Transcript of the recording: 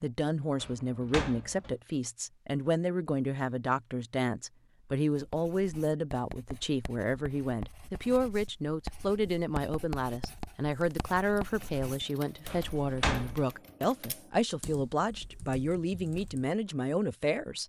The dun horse was never ridden except at feasts, and when they were going to have a doctor's dance, but he was always led about with the chief wherever he went. The pure, rich notes floated in at my open lattice, and I heard the clatter of her pail as she went to fetch water from the brook. Elfin, I shall feel obliged by your leaving me to manage my own affairs.